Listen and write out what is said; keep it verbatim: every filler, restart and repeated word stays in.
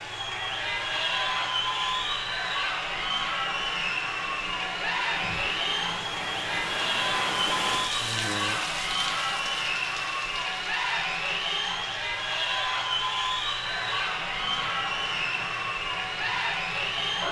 (no speech)